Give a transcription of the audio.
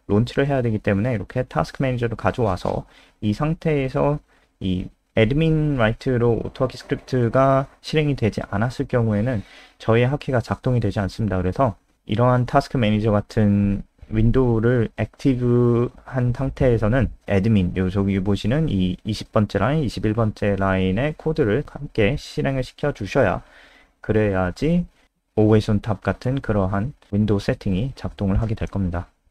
론치를 해야 되기 때문에 이렇게 타스크 매니저를 가져와서 이 상태에서 이 admin right로 오토하키 스크립트가 실행이 되지 않았을 경우에는 저희 하키가 작동이 되지 않습니다. 그래서 이러한 타스크 매니저 같은 윈도우를 액티브한 상태에서는 admin, 저기 보시는 이 20번째 라인, 21번째 라인의 코드를 함께 실행을 시켜 주셔야 그래야지 always on top 같은 그러한 윈도우 세팅이 작동을 하게 될 겁니다.